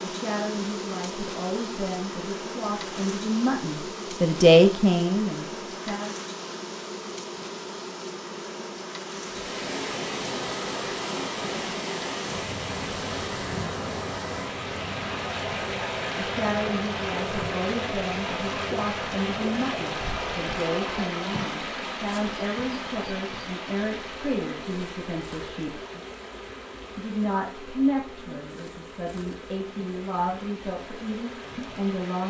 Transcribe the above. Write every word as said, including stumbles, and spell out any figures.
shadow in his life had always been that his flock ended in mutton, that a day came and passed. The shadow in his life had always been that his flock ended in mutton, that a day came and found every shepherd an errant traitor to his defenseless sheep. He did not connect her with the sudden aching love that he felt for Edith and the longing